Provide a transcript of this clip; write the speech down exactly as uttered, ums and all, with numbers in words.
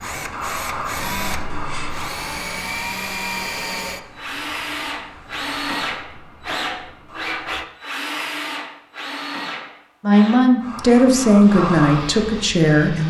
My man, instead of saying goodnight, took a chair and